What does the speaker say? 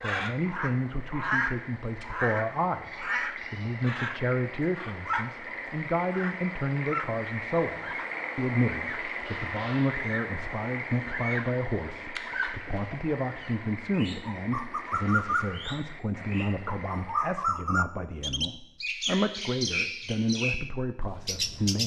There are many things which we see taking place before our eyes, the movements of charioteers, for instance, in guiding and turning their cars and so on. He admitted that the volume of air inspired and expired by a horse, the quantity of oxygen consumed, and, as a necessary consequence, the amount of carbonic acid given out by the animal, are much greater than in the respiratory process in man.